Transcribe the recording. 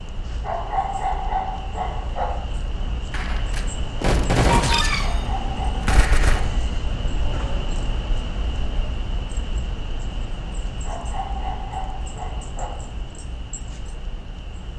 (no speech)